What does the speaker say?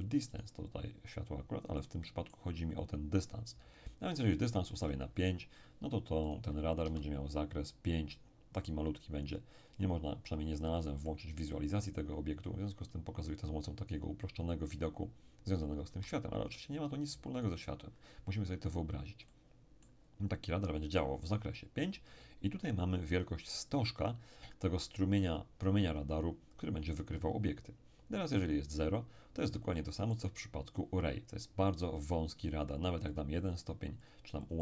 distance to tutaj światło akurat, ale w tym przypadku chodzi mi o ten dystans. A więc jeżeli dystans ustawię na 5, no to ten radar będzie miał zakres 5, taki malutki będzie. Nie można, przynajmniej nie znalazłem, włączyć wizualizacji tego obiektu, w związku z tym pokazuję to za pomocą takiego uproszczonego widoku związanego z tym światłem, ale oczywiście nie ma to nic wspólnego ze światłem. Musimy sobie to wyobrazić. Taki radar będzie działał w zakresie 5 i tutaj mamy wielkość stożka tego strumienia promienia radaru, który będzie wykrywał obiekty. Teraz jeżeli jest 0, to jest dokładnie to samo, co w przypadku Array. To jest bardzo wąski radar, nawet jak dam 1 stopień, czy tam